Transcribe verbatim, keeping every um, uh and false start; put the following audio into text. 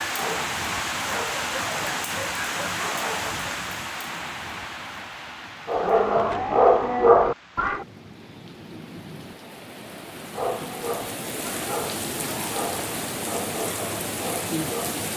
(no speech)